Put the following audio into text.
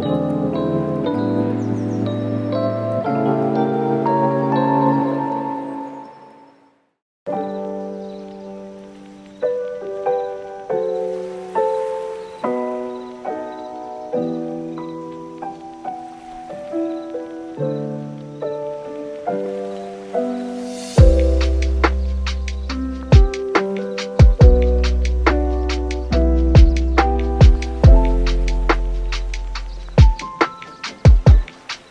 (no speech)